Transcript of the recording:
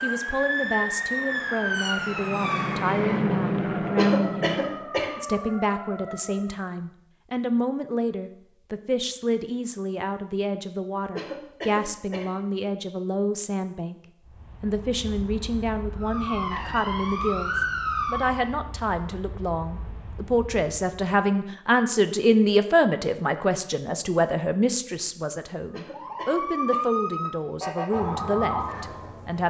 He was pulling the Bass to and fro now through the water, tiring him out, drowning him, stepping backward at the same time, and a moment later the fish slid easily out of the edge of the water, gasping along the edge of a low sand bank, and the fisherman reaching down with one hand caught him in the gills. But I had not time to look long. The portress, after having answered in the affirmative my question as to whether her mistress was at home, opened the folding doors of a room to the left, and having